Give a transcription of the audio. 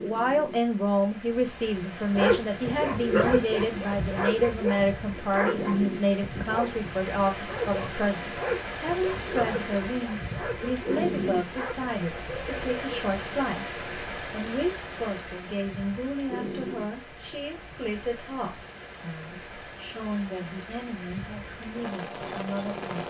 While in Rome, he received information that he had been nominated by the Native American Party in his native country for the office of president. Having spread her wings, Miss Ladybug decided to take a short flight. And with Squirtle gazing duly after her, she flitted off, showing that the enemy had committed another crime.